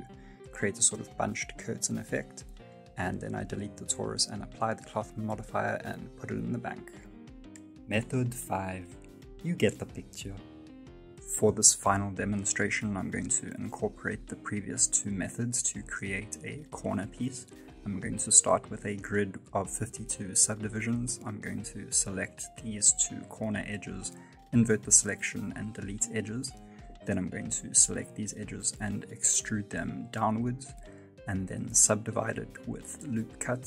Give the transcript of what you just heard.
create a sort of bunched curtain effect, and then I delete the torus and apply the cloth modifier and put it in the bank. Method 5. You get the picture. For this final demonstration, I'm going to incorporate the previous two methods to create a corner piece. I'm going to start with a grid of 52 subdivisions. I'm going to select these two corner edges, invert the selection and delete edges. Then I'm going to select these edges and extrude them downwards, and then subdivide it with loop cut